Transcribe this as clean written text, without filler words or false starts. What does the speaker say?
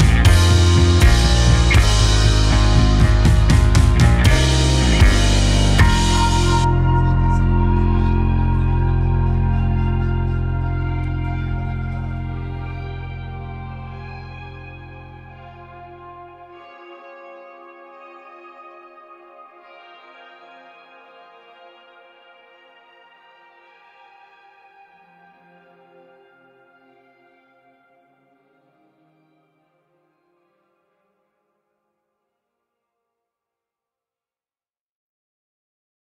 (no speech)